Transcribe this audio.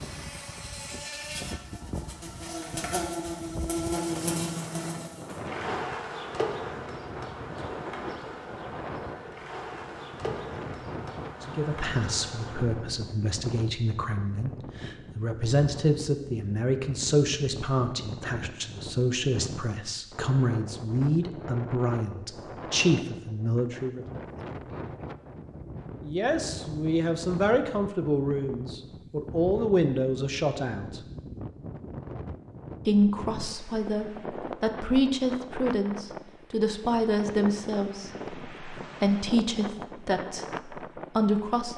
To give a pass for the purpose of investigating the Kremlin, the representatives of the American Socialist Party attached to the Socialist Press, comrades Reed and Bryant, chief of the military republic. Yes, we have some very comfortable rooms, but all the windows are shot out. King Crossfeather, that preacheth prudence to the spiders themselves, and teacheth that under cross